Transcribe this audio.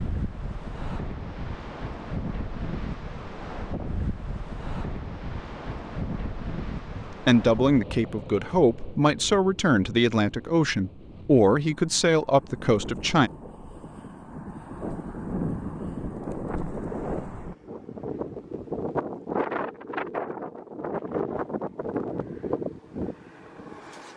And doubling the Cape of Good Hope might so return to the Atlantic Ocean, or he could sail up the coast of China.